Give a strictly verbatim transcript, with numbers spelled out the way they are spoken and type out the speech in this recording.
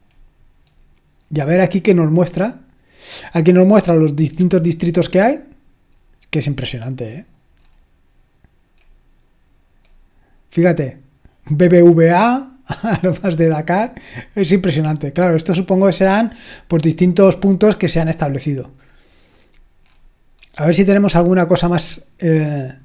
Y a ver aquí qué nos muestra. Aquí nos muestra los distintos distritos que hay. Que es impresionante, ¿eh? Fíjate, B B V A, además de Dakar, es impresionante. Claro, esto supongo que serán por distintos puntos que se han establecido. A ver si tenemos alguna cosa más... Eh,